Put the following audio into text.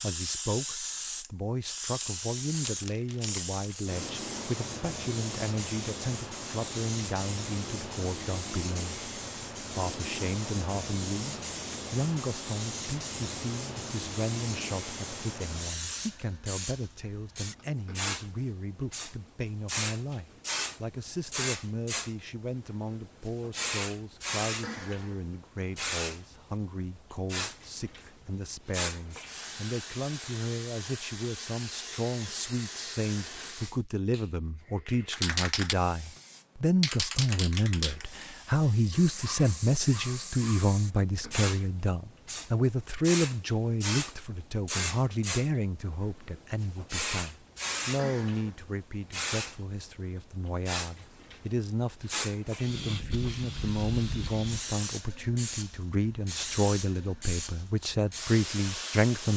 As he spoke, the boy struck a volume that lay on the wide ledge with a petulant energy that sent it fluttering down into the courtyard below. Half ashamed and half amused, young Gaston peeped to see if this random shot had hit anyone. "He can tell better tales than any in this weary book, the bane of my life." Like a sister of mercy, she went among the poor souls crowded together in the great halls, hungry, cold, sick, and despairing, and they clung to her as if she were some strong, sweet saint who could deliver them or teach them how to die. Then Gaston remembered how he used to send messages to Yvonne by this carrier dove, and with a thrill of joy looked for the token, hardly daring to hope that any would be found. No need to repeat the dreadful history of the Noyades. It is enough to say that in the confusion of the moment Yvonne found opportunity to read and destroy the little paper, which said briefly, "Strengthen